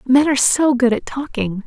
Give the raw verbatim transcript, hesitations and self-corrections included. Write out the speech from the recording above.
Men are so good at talking.